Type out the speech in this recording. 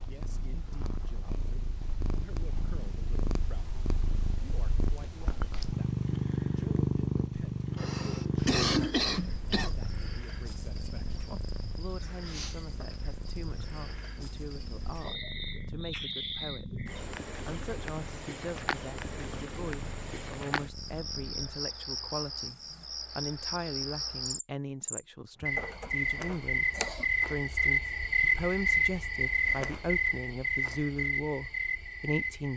Yes, indeed, joked Edith, and her lip curled a little proudly. "You are quite right about that." Joe looked at Lord Henry, who only shrugged his shoulders. "That will be a great satisfaction." Lord Henry Somerset has too much heart and too little art to make a good poet, and such art as he does possess is devoid of almost every intellectual quality, and entirely lacking in any intellectual strength. Siege of England, for instance, a poem suggested by the opening of the Zulu War in 18